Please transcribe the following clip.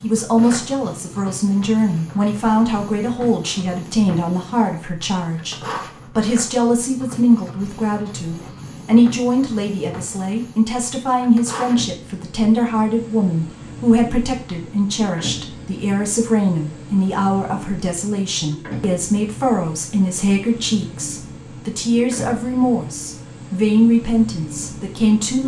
He was almost jealous of Rosamond Jerning when he found how great a hold she had obtained on the heart of her charge. But his jealousy was mingled with gratitude, and he joined Lady Eversleigh in testifying his friendship for the tender-hearted woman who had protected and cherished the heiress of Raynham in the hour of her desolation. Tears made furrows in his haggard cheeks, the tears of remorse, vain repentance that came too